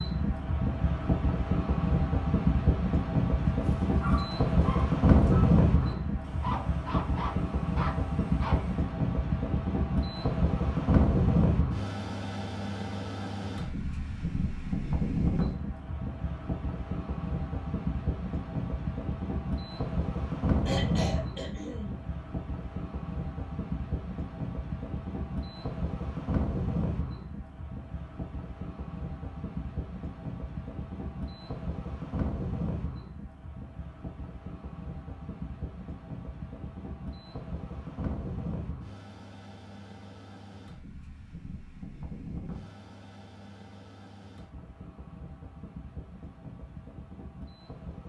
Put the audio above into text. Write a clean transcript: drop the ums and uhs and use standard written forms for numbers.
(no speech)